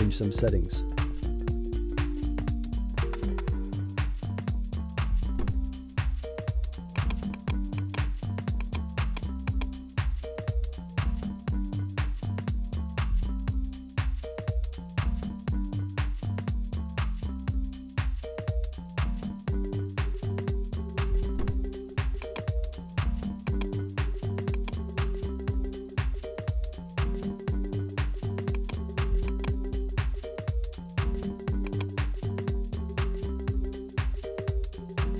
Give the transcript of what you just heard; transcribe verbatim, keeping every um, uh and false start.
change some settings.